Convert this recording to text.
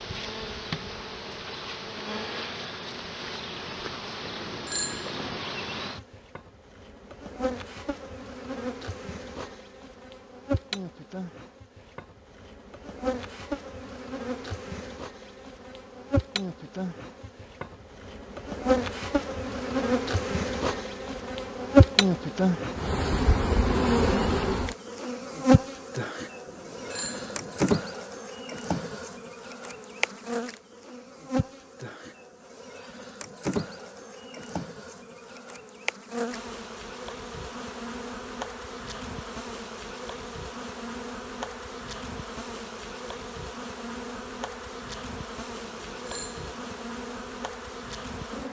Oh putain. Oh putain. Oh putain.